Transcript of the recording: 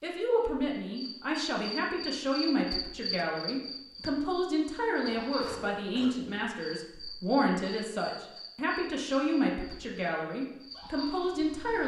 If you will permit me, I shall be happy to show you my picture gallery, composed entirely of works by the ancient masters, warranted as such. Happy to show you my picture gallery, composed entirely